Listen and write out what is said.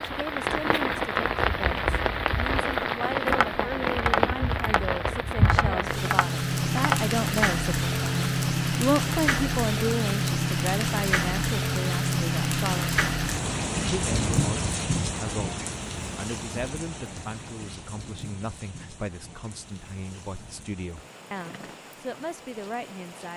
Today the still needs to take to the boats. Means something wider than the earlier behind the cargo of 6-inch shells to the bottom. That I don't know, said Montana. You won't find people unduly anxious to gratify your natural curiosity about falling things. This was, as always, and it was evident that Banquo was accomplishing nothing by this constant hanging about the studio. So it must be the right-hand side.